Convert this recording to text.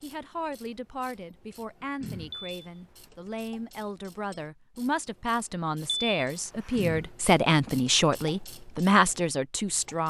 He had hardly departed before Anthony Craven, the lame elder brother, who must have passed him on the stairs, appeared. Said Anthony shortly, "The masters are too strong."